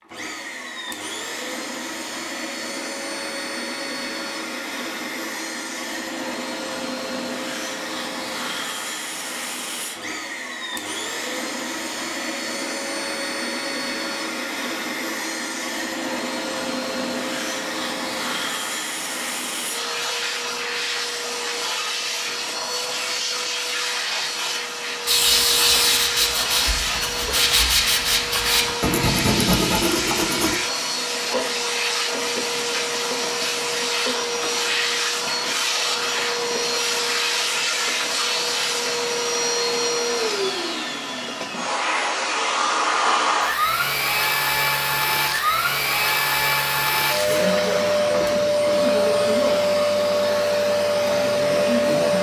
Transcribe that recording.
(no speech)